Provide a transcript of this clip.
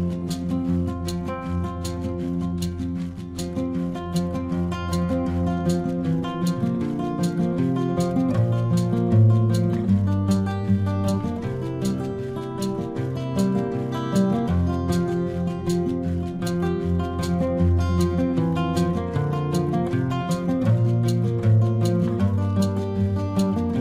(no speech)